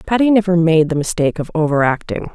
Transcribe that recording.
Patty never made the mistake of overacting.